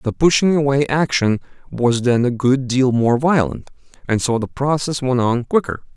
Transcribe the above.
The pushing away action was then a good deal more violent, and so the process went on quicker.